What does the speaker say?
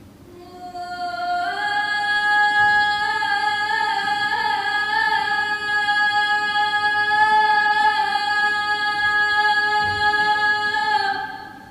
(no speech)